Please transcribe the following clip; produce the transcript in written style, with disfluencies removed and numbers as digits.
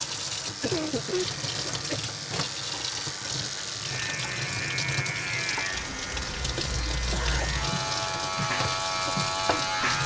(no speech)